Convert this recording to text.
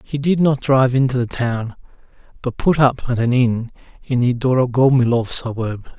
He did not drive into the town, but put up at an inn in the Dorogomilov suburb